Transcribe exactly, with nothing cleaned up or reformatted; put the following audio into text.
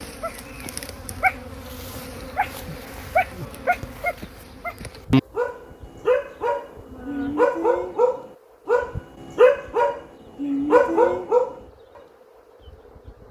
(no speech)